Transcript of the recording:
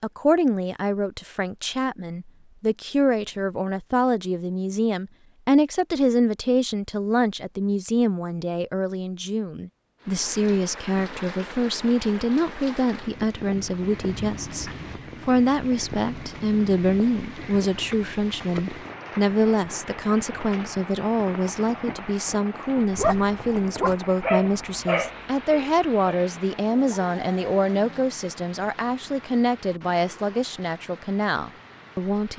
Accordingly, I wrote to Frank Chapman, the curator of ornithology of the museum, and accepted his invitation to lunch at the museum one day early in June. The serious character of a first meeting did not prevent the utterance of witty jests, for in that respect M. de Bernis was a true Frenchman. Nevertheless, the consequence of it all was likely to be some coolness in my feelings towards both my mistresses. At their headwaters, the Amazon and the Orinoco systems are actually connected by a sluggish natural canal. Wanting